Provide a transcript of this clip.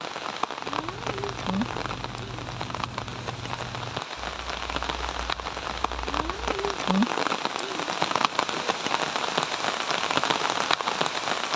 (no speech)